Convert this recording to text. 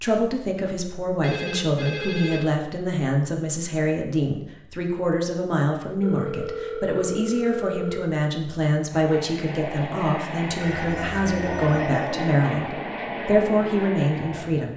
troubled to think of his poor wife and children, whom he had left in the hands of Mrs. Harriet Deane, 3/4 of a mile from Newmarket; but it was easier for him to imagine plans by which he could get them off than to incur the hazard of going back to Maryland. Therefore he remained in freedom.